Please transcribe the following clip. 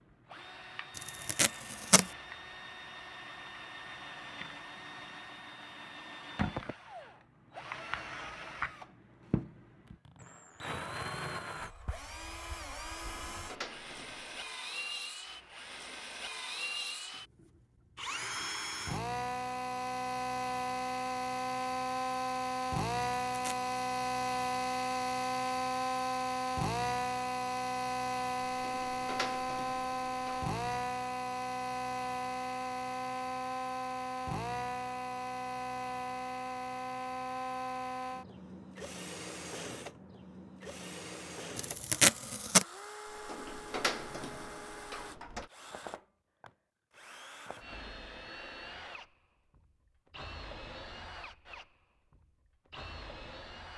(no speech)